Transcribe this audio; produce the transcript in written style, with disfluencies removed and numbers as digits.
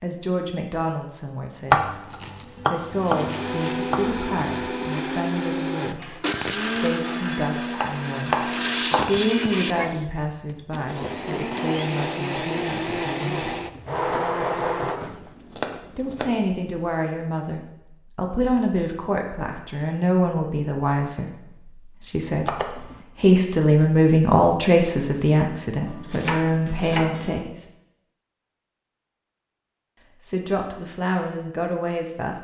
As George MacDonald somewhere says, her soul seemed to sit apart in the sunlight of the earth, safe from dust and noise, seeing to the guiding passers-by with the clear muslin hands of her love. Don't say anything to worry your mother. I'll put on a bit of court plaster and no one will be the wiser, she said, hastily removing all traces of the accident but her own pale face. Sid dropped the flowers and got away as fast